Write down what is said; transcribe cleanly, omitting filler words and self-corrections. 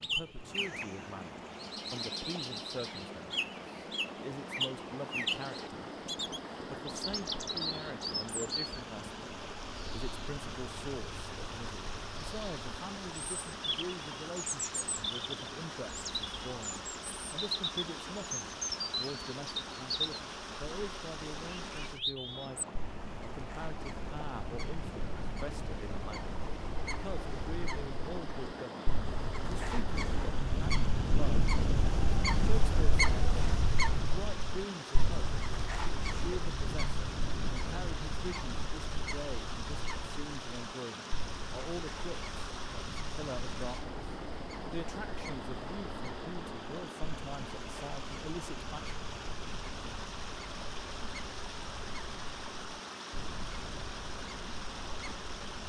perpetuity of man, under pleasant circumstances, is its most lovely character, but the same peculiarity under a different aspect is its principal source of misery. Besides, a family with different degrees of relationship and with different interests is formed, and this contributes nothing towards domestic tranquility. There is, by the arrangement of the Almighty, a comparative power or influence vested in a man, because, agreeably with all good government, it is frequently a companion of love. Shakespeare says that bright beams of hope cheered the possessor and carried his vision to distant days and distant scenes of enjoyment, are all equipped by this pillar of darkness. The attractions of youth and beauty will sometimes excite an illicit passion.